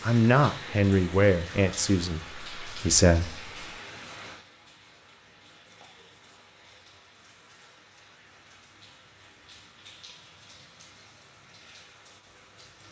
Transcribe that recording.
"I'm not Henry Ware, Aunt Susan," he said.